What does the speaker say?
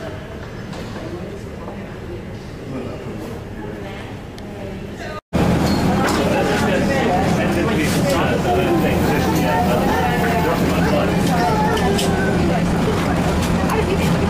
(no speech)